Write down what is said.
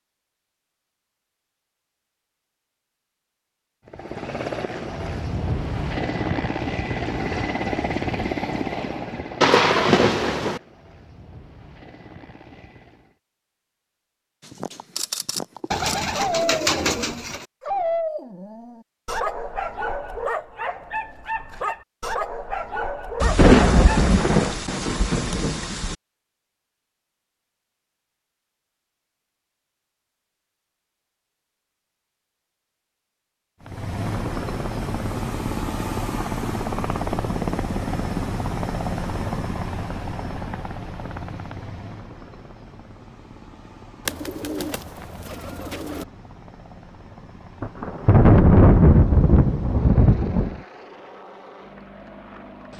(no speech)